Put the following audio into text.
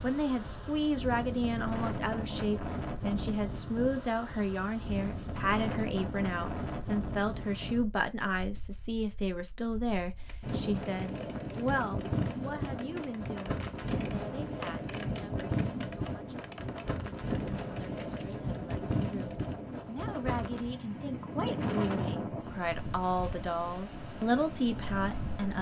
When they had squeezed Raggedy Ann almost out of shape, and she had smoothed out her yarn hair and patted her apron out and felt her shoe button eyes to see if they were still there, she said, "Well, what have you been doing?" And there they sat, never having so much until their mistress had left the room. "Now Raggedy can think quite clearly," cried all the dolls. Little Teapot and